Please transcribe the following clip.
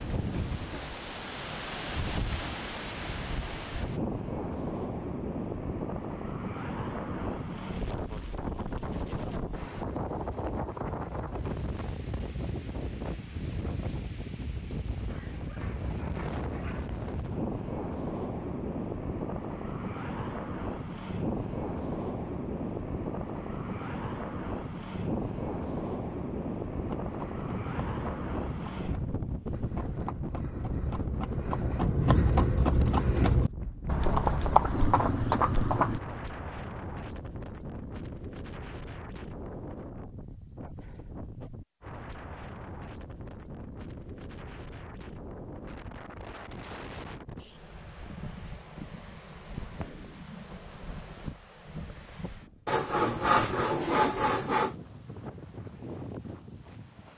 (no speech)